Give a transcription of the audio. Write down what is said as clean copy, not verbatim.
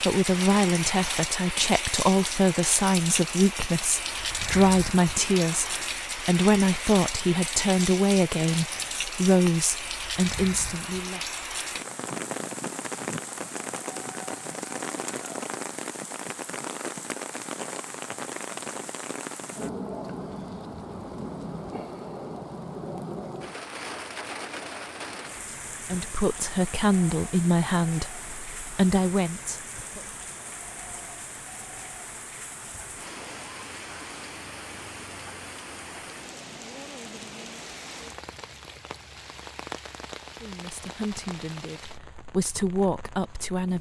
but with a violent effort I checked all further signs of weakness, dried my tears, and when I thought he had turned away again, rose and instantly left. And put her candle in my hand, and I went. Mr. Huntingdon did was to walk up to Annabel.